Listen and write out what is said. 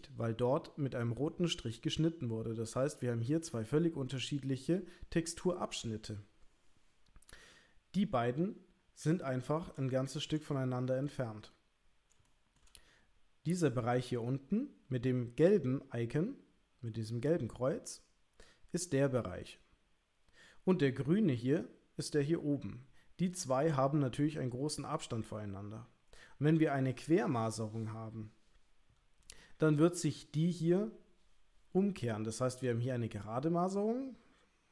weil dort mit einem roten Strich geschnitten wurde. Das heißt, wir haben hier zwei völlig unterschiedliche Texturabschnitte. Die beiden sind einfach ein ganzes Stück voneinander entfernt. Dieser Bereich hier unten mit dem gelben Icon, mit diesem gelben Kreuz, ist der Bereich. Und der grüne hier ist der hier oben. Die zwei haben natürlich einen großen Abstand voneinander. Und wenn wir eine Quermaserung haben, dann wird sich die hier umkehren. Das heißt, wir haben hier eine gerade Maserung,